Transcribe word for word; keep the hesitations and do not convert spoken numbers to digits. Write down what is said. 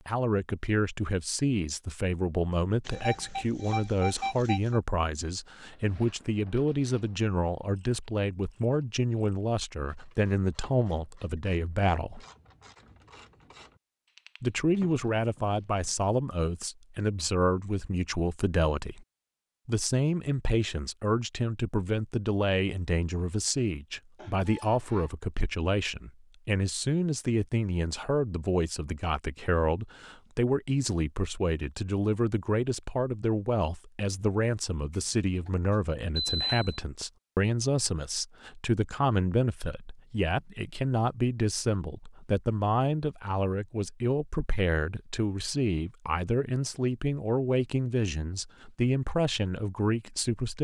Alaric appears to have seized the favorable moment to execute one of those hardy enterprises in which the abilities of a general are displayed with more genuine luster than in the tumult of a day of battle. The treaty was ratified by solemn oaths and observed with mutual fidelity. The same impatience urged him to prevent the delay and danger of a siege by the offer of a capitulation, and as soon as the Athenians heard the voice of the Gothic herald, they were easily persuaded to deliver the greatest part of their wealth as the ransom of the city of Minerva and its inhabitants, Grand Zosimus, to the common benefit. Yet it cannot be dissembled that the mind of Alaric was ill prepared to receive, either in sleeping or waking visions, the impression of Greek superstition.